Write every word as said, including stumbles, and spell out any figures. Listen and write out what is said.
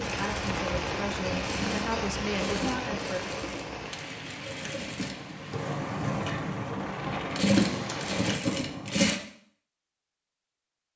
actions or expressions to help this man with his effort.